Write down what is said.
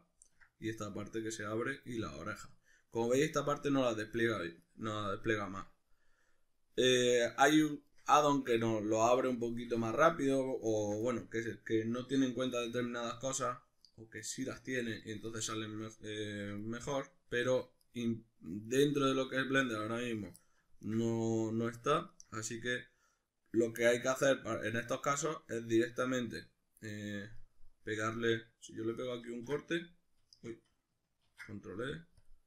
y esta parte que se abre y la oreja. Como veis, esta parte no la despliega más. Hay un add-on que nos lo abre un poquito más rápido, o bueno, que no tiene en cuenta determinadas cosas, o que sí las tiene y entonces salen mejor, pero dentro de lo que es Blender ahora mismo no está, así que lo que hay que hacer en estos casos es directamente pegarle. Si yo le pego aquí un corte, control E,